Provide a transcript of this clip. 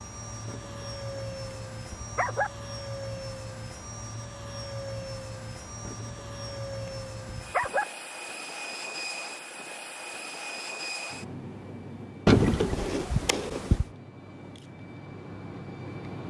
(no speech)